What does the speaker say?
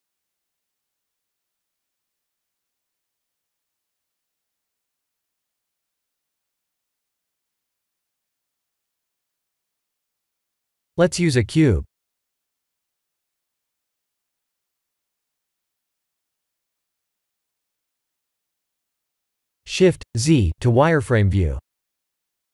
Let's use a cube. Shift Z to wireframe view.